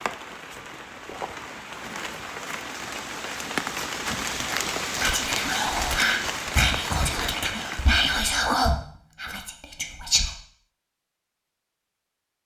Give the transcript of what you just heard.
(no speech)